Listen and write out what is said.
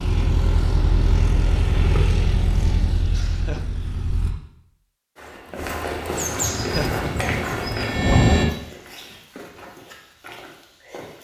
(no speech)